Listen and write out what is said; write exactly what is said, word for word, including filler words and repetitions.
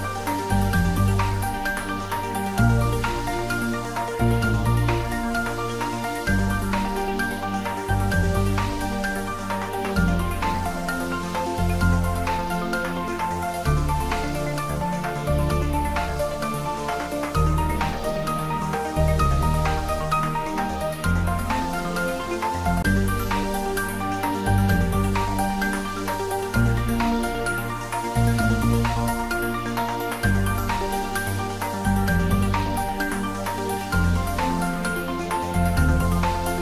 (no speech)